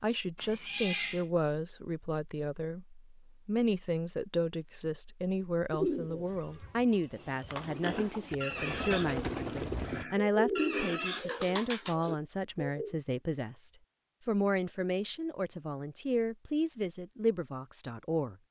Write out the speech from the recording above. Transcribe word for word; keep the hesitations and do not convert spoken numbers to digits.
"I should just think there was," replied the other. "Many things that don't exist anywhere else in the world." I knew that Basil had nothing to fear from pure-minded readers, and I left these pages to stand or fall on such merits as they possessed. For more information or to volunteer, please visit LibriVox dot org.